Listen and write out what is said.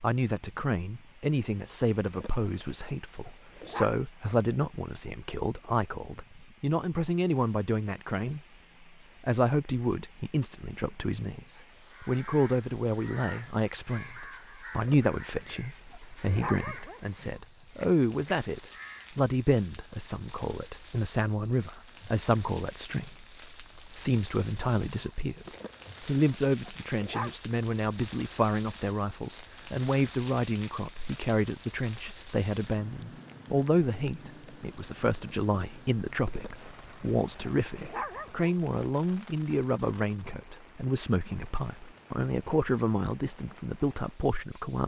I knew that to Crane, anything that savoured of a pose was hateful. So, as I did not want to see him killed, I called, "You're not impressing anyone by doing that, Crane." As I hoped he would, he instantly dropped to his knees. When he crawled over to where we lay, I explained. "I knew that would fetch you." And he grinned and said, "Oh, was that it? Bloody Bend, as some call it, in the San Juan River, as some call that stream, seems to have entirely disappeared." He limped over to the trench in which the men were now busily firing off their rifles, and waved the riding crop he carried at the trench they had abandoned. Although the heat, it was the 1st of July in the tropics, was terrific, Crane wore a long India rubber raincoat and was smoking a pipe. Only a quarter of a mile distant from the built-up portion of Coamo